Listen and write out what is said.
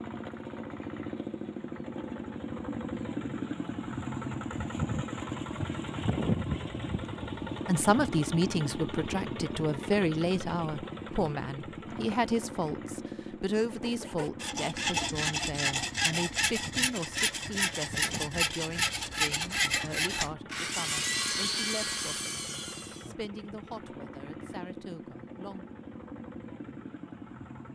And some of these meetings were protracted to a very late hour. Poor man, he had his faults, but over these faults Death has drawn veil, and made 15 or 16 dresses for her during spring and early part of the summer, when she left Washington, spending the hot weather at Saratoga, Long